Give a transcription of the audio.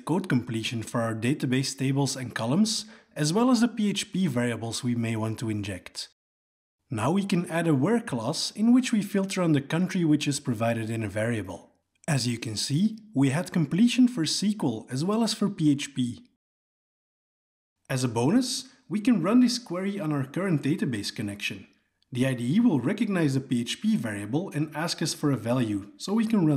code completion for our database tables and columns, as well as the PHP variables we may want to inject. Now we can add a where clause in which we filter on the country which is provided in a variable. As you can see, we had completion for SQL as well as for PHP. As a bonus, we can run this query on our current database connection. The IDE will recognize the PHP variable and ask us for a value, so we can run